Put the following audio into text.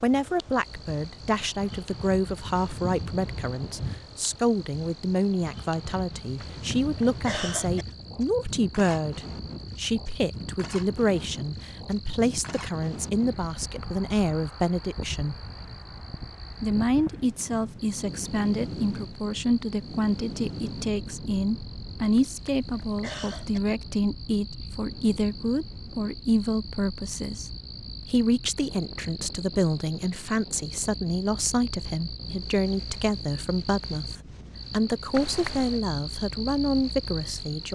Whenever a blackbird dashed out of the grove of half-ripe red currants, scolding with demoniac vitality, she would look up and say, "Naughty bird!" She picked with deliberation and placed the currants in the basket with an air of benediction. The mind itself is expanded in proportion to the quantity it takes in and is capable of directing it for either good or evil purposes. He reached the entrance to the building and Fancy suddenly lost sight of him. They had journeyed together from Budmouth, and the course of their love had run on vigorously